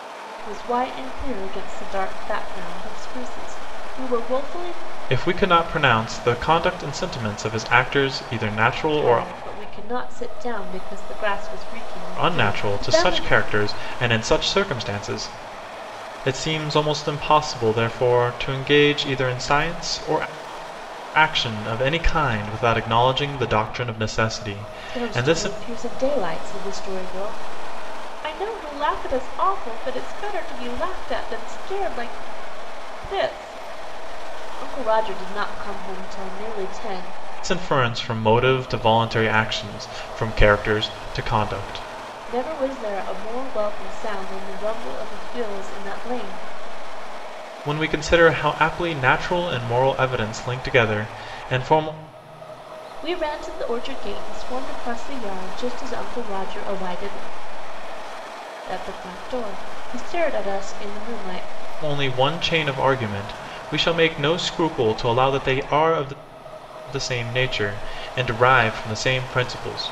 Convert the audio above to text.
It was white and clear against the dark background of spruces. We were woefully... If we could not pronounce the conduct and sentiments of his actors either natural or... But we could not sit down because the grass was reeking... unnatural to such characters and in such circumstances. It seems almost impossible, therefore, to engage either in science or action of any kind without acknowledging the doctrine of necessity. And this appears of daylight, said the Story Girl. I know you'll laugh at us awful, but it's better to be laughed at than scared like this. Uncle Roger did not come home till nearly 10. It's inference from motive to voluntary actions, from characters to conduct. Never was there a more welcome sound than the rumble of the wheels in that lane. When we consider how aptly natural and moral evidence link together, and form... We ran to the orchard gate and swarmed across the yard just as Uncle Roger alighted at the front door. He stared at us in the moonlight. Only one chain of argument. We shall make no scruple to allow that they are of the same nature, and derive from the same principles.